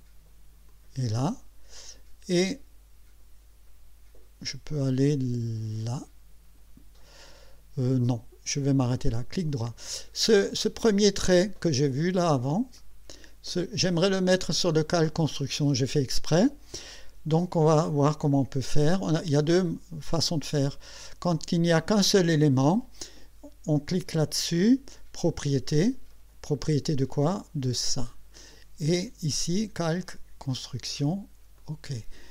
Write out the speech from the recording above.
et là, et je peux aller là. Non, je vais m'arrêter là, clic droit. Ce premier trait que j'ai vu là avant, j'aimerais le mettre sur le calque construction, j'ai fait exprès. Donc on va voir comment on peut faire. Il y a deux façons de faire. Quand il n'y a qu'un seul élément, on clique là-dessus, propriété. Propriété de quoi? De ça. Et ici, calque, construction, OK.